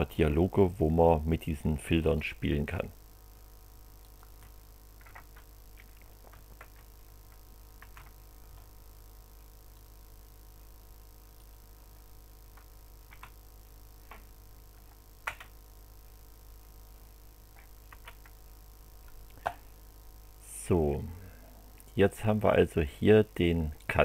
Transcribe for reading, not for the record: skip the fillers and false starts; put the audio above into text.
Dialoge, wo man mit diesen Filtern spielen kann. So, jetzt haben wir also hier den Kanal.